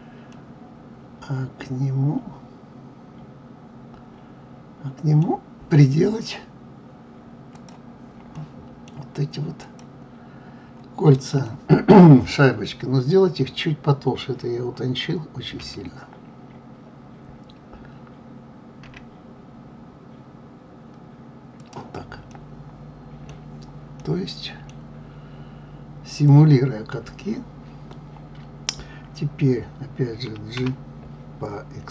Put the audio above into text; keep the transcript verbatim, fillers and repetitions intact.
а к нему, а к нему приделать вот эти вот кольца шайбочки, но сделать их чуть потолще. Это я утончил очень сильно. Вот так. То есть симулируя катки. Теперь опять же G по X